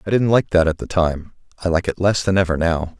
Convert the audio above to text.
I didn't like that at the time. I like it less than ever now.